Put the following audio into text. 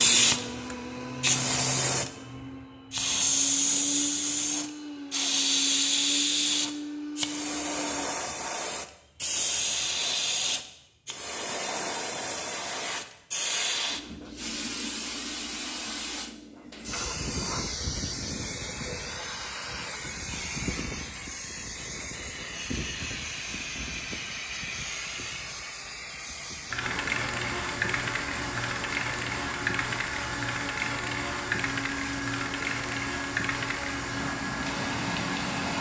(no speech)